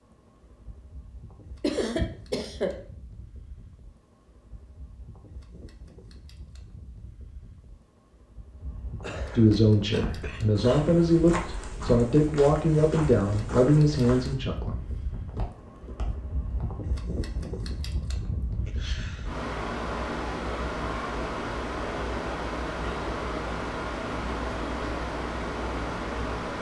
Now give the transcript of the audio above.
To his own chair, and as often as he looked, saw Dick walking up and down, rubbing his hands and chuckling.